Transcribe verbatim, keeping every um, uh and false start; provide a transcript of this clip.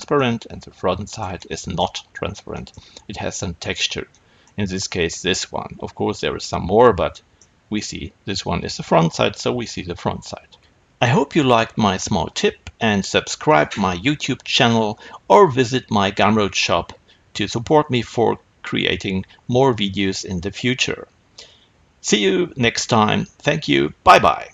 transparent and the front side is not transparent. It has some texture. In this case, this one. Of course, there is some more, but we see this one is the front side, so we see the front side. I hope you liked my small tip and subscribe my YouTube channel or visit my Gumroad shop to support me for creating more videos in the future. See you next time. Thank you. Bye bye.